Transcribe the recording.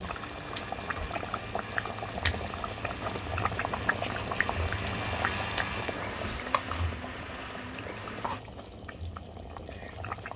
(no speech)